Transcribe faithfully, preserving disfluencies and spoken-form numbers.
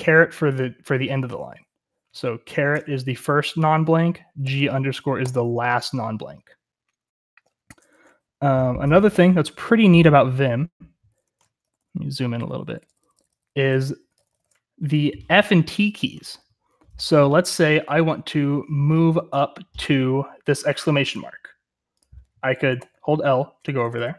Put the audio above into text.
caret for the for the end of the line. So caret is the first non-blank, G underscore is the last non-blank. Um, another thing that's pretty neat about Vim, let me zoom in a little bit, is the F and T keys. So let's say I want to move up to this exclamation mark. I could hold L to go over there.